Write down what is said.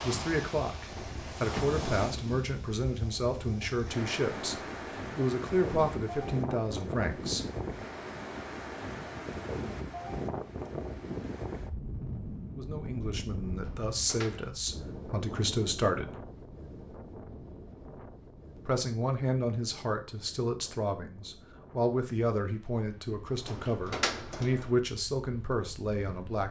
It was 3 o'clock. At 1/4 past, a merchant presented himself to insure 2 ships. It was a clear profit of 15,000 francs. It was no Englishman that thus saved us. Monte Cristo started, pressing one hand on his heart to still its throbbings, while with the other he pointed to a crystal cover, beneath which a silken purse lay on a black